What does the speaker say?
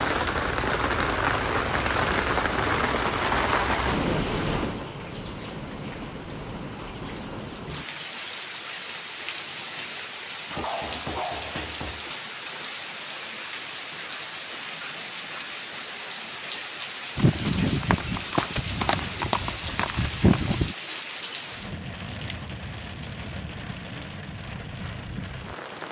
(no speech)